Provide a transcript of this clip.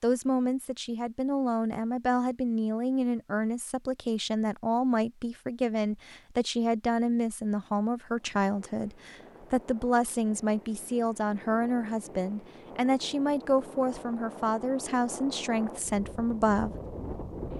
those moments that she had been alone, Amabel had been kneeling in an earnest supplication that all might be forgiven that she had done amiss in the home of her childhood, that the blessings might be sealed on her and her husband, and that she might go forth from her father's house in strength sent from above.